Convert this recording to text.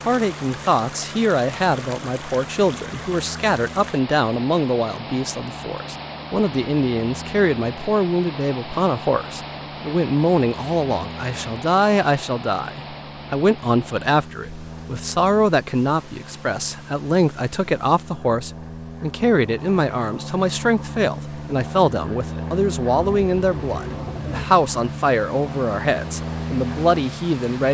Heart-aching thoughts here I had about my poor children, who were scattered up and down among the wild beasts of the forest. One of the Indians carried my poor wounded babe upon a horse, and went moaning all along, "I shall die, I shall die." I went on foot after it, with sorrow that cannot be expressed. At length I took it off the horse, and carried it in my arms till my strength failed, and I fell down with it. Others wallowing in their blood, the house on fire over our heads, and the bloody heathen ready